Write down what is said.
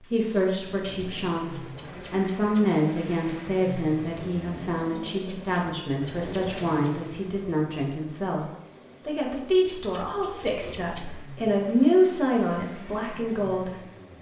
He searched for cheap shops, and some men began to say of him that he had found a cheap establishment for such wines as he did not drink himself. "They got the feed store all fixed up, and a new sign on it, black and gold.